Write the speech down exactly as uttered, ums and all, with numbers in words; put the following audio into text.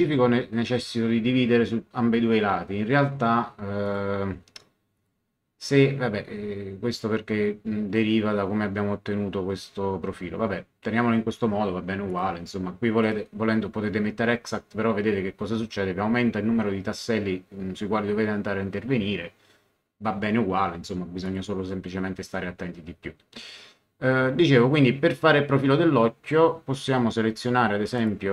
necessito di dividere su ambedue i lati. In realtà eh, se vabbè eh, questo perché mh, deriva da come abbiamo ottenuto questo profilo, vabbè, teniamolo in questo modo, va bene uguale, insomma. Qui volete, volendo potete mettere exact, però vedete che cosa succede, che aumenta il numero di tasselli mh, sui quali dovete andare a intervenire, va bene uguale, insomma, bisogna solo semplicemente stare attenti di più. Eh, dicevo, quindi per fare il profilo dell'occhio possiamo selezionare ad esempio